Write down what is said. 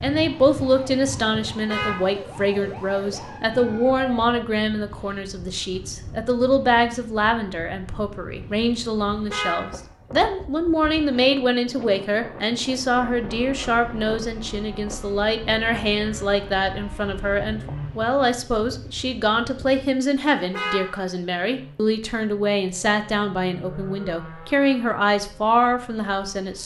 and they both looked in astonishment at the white, fragrant rose, at the worn monogram in the corners of the sheets, at the little bags of lavender and potpourri ranged along the shelves. Then, one morning, the maid went in to wake her, and she saw her dear sharp nose and chin against the light, and her hands like that in front of her, and, well, I suppose she'd gone to play hymns in heaven, dear Cousin Mary. Julie turned away and sat down by an open window, carrying her eyes far from the house and its